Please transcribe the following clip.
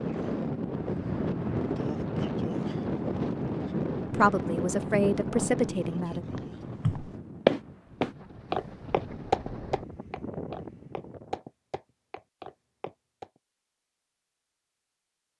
Probably was afraid of precipitating matter.